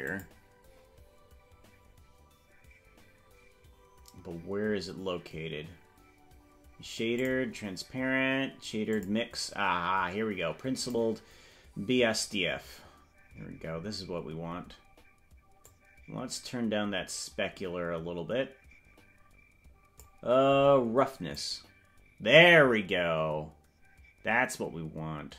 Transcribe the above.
here. But where is it located? Shadered, transparent, shadered mix. Ah, here we go. Principled BSDF. Here we go. This is what we want. Let's turn down that specular a little bit. Roughness. There we go. That's what we want.